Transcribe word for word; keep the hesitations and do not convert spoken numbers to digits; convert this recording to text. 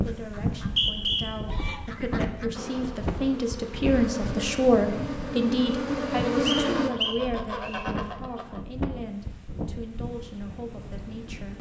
the direction pointed out, I could not perceive the faintest appearance of the shore. Indeed, I was too well aware that we were far from any land to indulge in a hope of that nature.